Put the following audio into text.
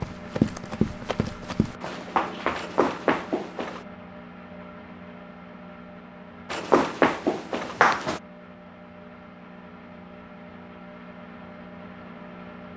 (no speech)